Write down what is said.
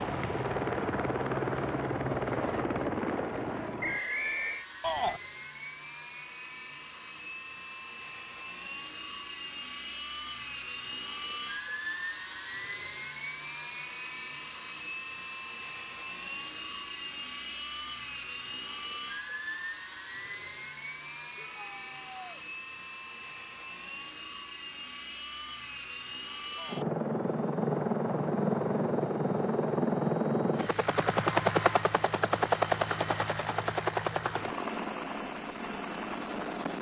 (no speech)